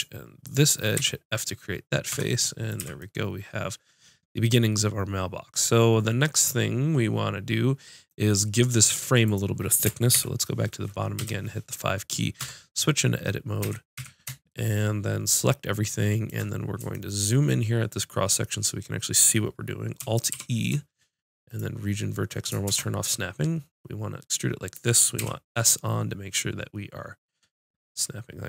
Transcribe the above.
and this edge, hit F to create that face, and there we go. We have the beginnings of our mailbox. So the next thing we want to do is give this frame a little bit of thickness. So let's go back to the bottom again, hit the 5 key, switch into edit mode, and then select everything. And then we're going to zoom in here at this cross section so we can actually see what we're doing. Alt-E, and then region, vertex, normals, turn off snapping. We want to extrude it like this. We want S on to make sure that we are snapping